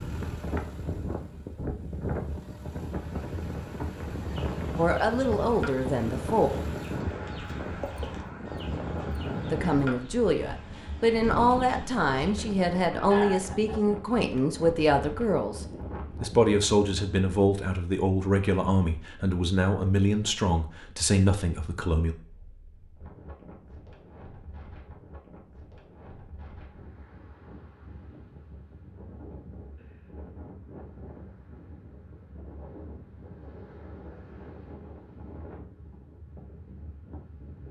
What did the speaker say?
or a little older than the foal. The coming of Julia, but in all that time she had had only a speaking acquaintance with the other girls. This body of soldiers had been evolved out of the old regular army and was now 1 million strong, to say nothing of the colonial.